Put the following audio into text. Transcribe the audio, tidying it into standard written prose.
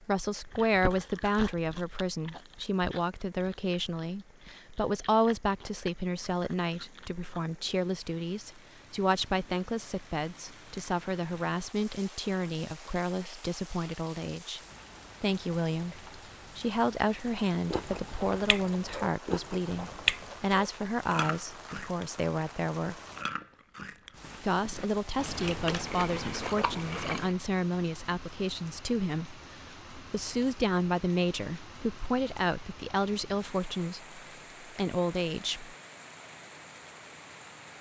Russell Square was the boundary of her prison. She might walk thither occasionally, but was always back to sleep in her cell at night, to perform cheerless duties, to watch by thankless sick beds, to suffer the harassment and tyranny of querulous, disappointed old age. "Thank you, William." She held out her hand, for the poor little woman's heart was bleeding. And as for her eyes, of course they were at their worst. Gosse, a little testy about his father's misfortunes and unceremonious applications to him, was soothed down by the Major, who pointed out that the elder's ill fortunes and old age